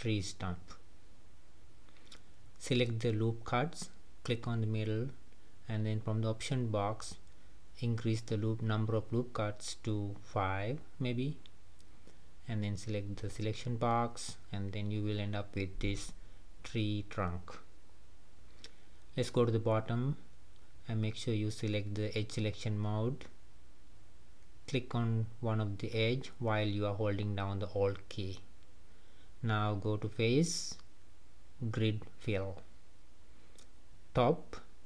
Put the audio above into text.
tree stump. Select the loop cuts, click on the middle, and then from the option box increase the number of loop cuts to 5 maybe, and then select the selection box, and then you will end up with this tree trunk. Let's go to the bottom and make sure you select the edge selection mode. Click on one of the edge while you are holding down the Alt key. Now go to face, grid fill, top,